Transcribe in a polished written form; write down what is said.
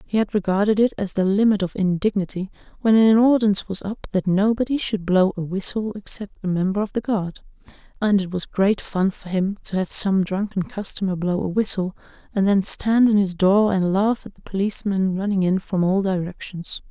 He had regarded it as the limit of indignity when an ordinance was up that nobody should blow a whistle except a member of the guard, and it was great fun for him to have some drunken customer blow a whistle and then stand in his door and laugh at the policemen running in from all directions.